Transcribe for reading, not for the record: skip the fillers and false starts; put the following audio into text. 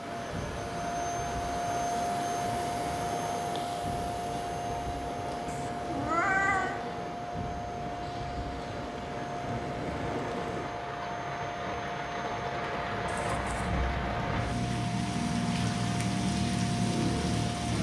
(no speech)